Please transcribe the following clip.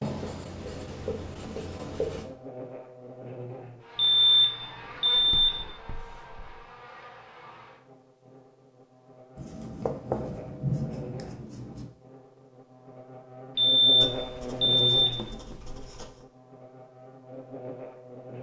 (no speech)